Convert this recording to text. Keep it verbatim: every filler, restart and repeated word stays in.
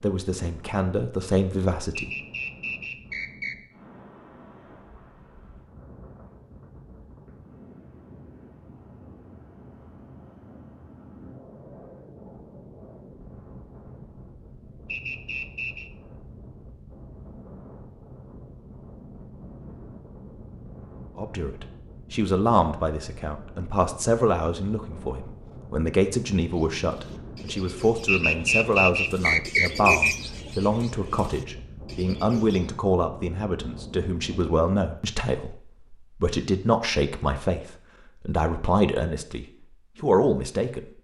There was the same candour, the same vivacity. Obdurate. She was alarmed by this account and passed several hours in looking for him, when the gates of Geneva were shut, and she was forced to remain several hours of the night in a barn belonging to a cottage, being unwilling to call up the inhabitants to whom she was well known. Tale. But it did not shake my faith, and I replied earnestly, "You are all mistaken.